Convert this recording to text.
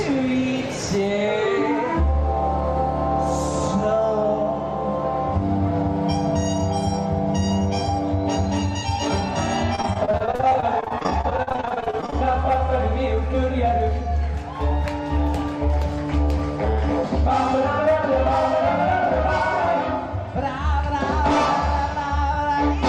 (no speech)